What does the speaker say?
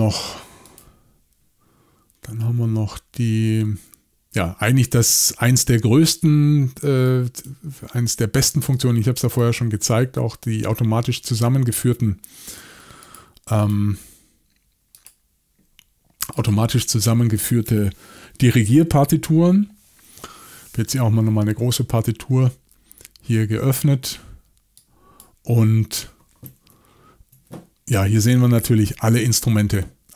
wir noch die, ja, eigentlich eins der größten, eins der besten Funktionen, ich habe es ja vorher schon gezeigt, auch die automatisch zusammengeführten Dirigierpartituren. Ich habe jetzt hier auch mal nochmal eine große Partitur hier geöffnet. Und ja, hier sehen wir natürlich alle Instrumente.